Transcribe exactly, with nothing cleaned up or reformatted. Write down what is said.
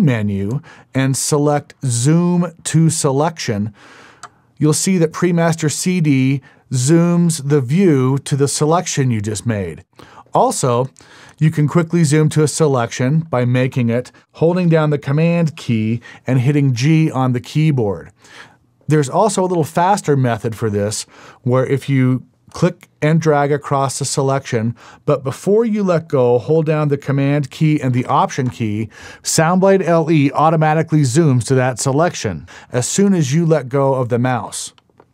menu and select Zoom to Selection, you'll see that PreMaster C D zooms the view to the selection you just made. Also, you can quickly zoom to a selection by making it, holding down the Command key and hitting G on the keyboard. There's also a little faster method for this, where if you click and drag across the selection, but before you let go, hold down the Command key and the Option key, SoundBlade L E automatically zooms to that selection as soon as you let go of the mouse.